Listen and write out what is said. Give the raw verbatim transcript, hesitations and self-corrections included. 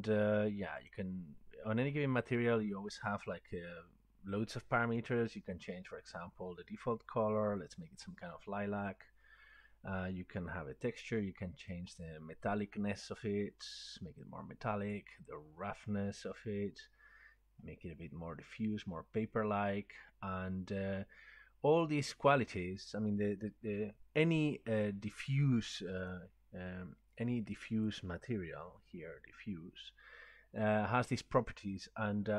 uh, yeah, you can, on any given material, you always have like uh, loads of parameters. You can change, for example, the default color. Let's make it some kind of lilac. Uh, you can have a texture. You can change the metallicness of it, make it more metallic, the roughness of it, make it a bit more diffuse, more paper-like, and uh, all these qualities. I mean, the, the, the any uh, diffuse uh, um, any diffuse material here, diffuse, uh, has these properties, and uh,